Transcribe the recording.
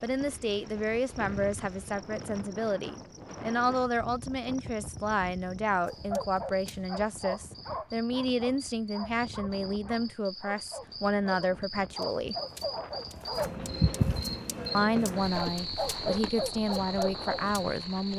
but in the state, the various members have a separate sensibility, and although their ultimate interests lie, no doubt, in cooperation and justice, their immediate instinct and passion may lead them to oppress one another perpetually. Blind of one eye, but he could stand wide awake for hours, mumbling